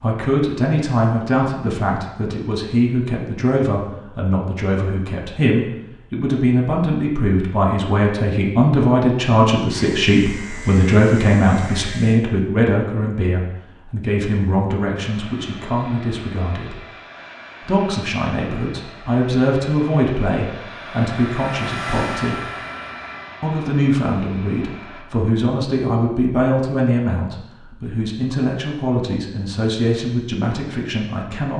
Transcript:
I could at any time have doubted the fact that it was he who kept the drover, and not the drover who kept him. It would have been abundantly proved by his way of taking undivided charge of the 6 sheep when the drover came out besmeared with red ochre and beer, and gave him wrong directions which he calmly disregarded. Dogs of shy neighbourhoods I observed to avoid play, and to be conscious of poverty. Dog of the Newfoundland breed, for whose honesty I would be bail to any amount, but whose intellectual qualities in association with dramatic fiction I cannot